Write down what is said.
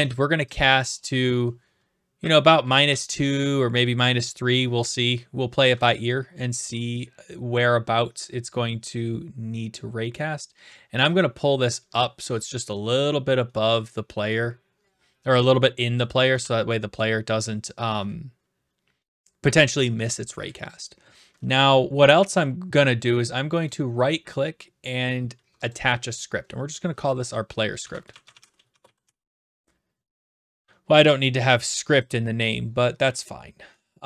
And we're going to cast to, you know, about -2 or maybe -3. We'll see. We'll play it by ear and see whereabouts it's going to need to raycast. And I'm going to pull this up so it's just a little bit above the player, or a little bit in the player, so that way the player doesn't potentially miss its raycast. Now, what else I'm going to do is I'm going to right click and attach a script. And we're just going to call this our player script. Well, I don't need to have script in the name, but that's fine.